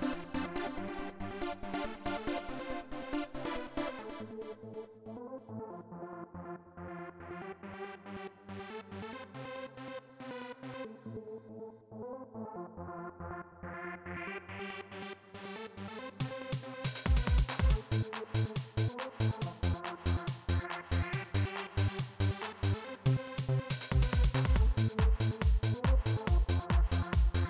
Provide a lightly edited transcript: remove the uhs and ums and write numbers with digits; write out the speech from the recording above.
(no speech)